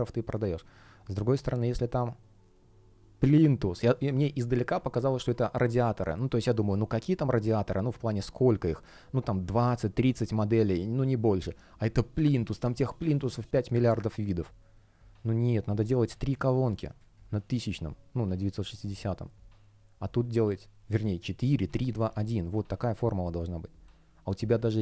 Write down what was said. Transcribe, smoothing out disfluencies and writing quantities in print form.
ты продаешь. С другой стороны, если там плинтус, мне издалека показалось, что это радиаторы. Ну, то есть я думаю, ну какие там радиаторы, ну в плане сколько их, ну там 20-30 моделей, ну не больше. А это плинтус, там тех плинтусов 5 миллиардов видов. Ну нет, надо делать 3 колонки на 1000-м, ну на 960-м. А тут делать, вернее, 4, 3, 2, 1. Вот такая формула должна быть. А у тебя даже